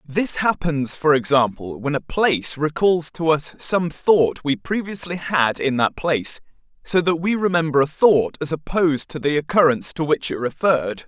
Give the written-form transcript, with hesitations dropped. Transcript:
This happens, for example, when a place recalls to us some thought we previously had in that place, so that we remember a thought as opposed to the occurrence to which it referred.